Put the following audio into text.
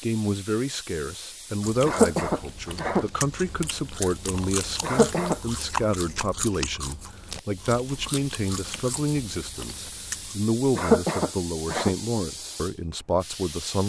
Game was very scarce, and without agriculture, the country could support only a scanty and scattered population, like that which maintained a struggling existence in the wilderness of the lower St. Lawrence, in spots where the sun